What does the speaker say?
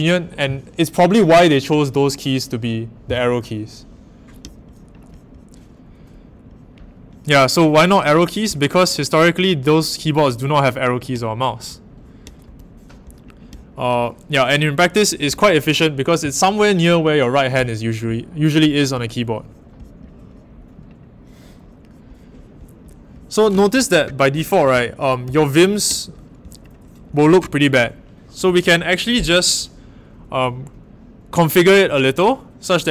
And it's probably why they chose those keys to be the arrow keys. Yeah, so why not arrow keys? Because historically those keyboards do not have arrow keys or a mouse. Yeah, and in practice it's quite efficient because it's somewhere near where your right hand is usually is on a keyboard. So notice that by default, right, your Vims will look pretty bad. So we can actually just configure it a little such that